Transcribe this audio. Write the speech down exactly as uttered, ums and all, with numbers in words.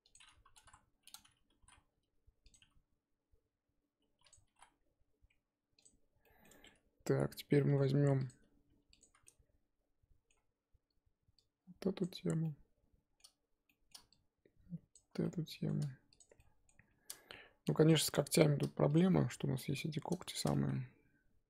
Так, теперь мы возьмем вот эту тему, вот эту тему. Ну, конечно, с когтями тут проблема, что у нас есть эти когти самые.